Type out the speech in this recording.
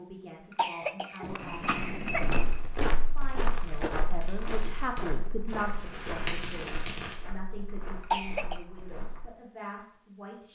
began to fall in our arms. Fine snow, however, which happily could not obstruct the trees. Nothing could be seen from the windows but a vast white